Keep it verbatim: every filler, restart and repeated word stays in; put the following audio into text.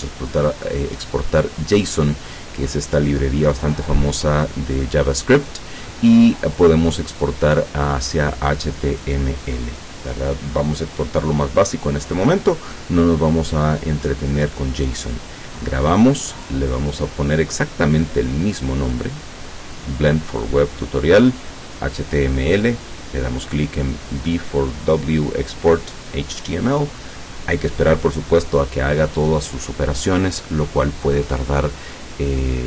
exportar, eh, exportar JSON, que es esta librería bastante famosa de JavaScript, y podemos exportar hacia H T M L, ¿verdad? Vamos a exportar lo más básico en este momento, no nos vamos a entretener con JSON. Grabamos, le vamos a poner exactamente el mismo nombre, Blend for Web Tutorial, H T M L, le damos clic en B for W Export H T M L. Hay que esperar, por supuesto, a que haga todas sus operaciones, lo cual puede tardar eh,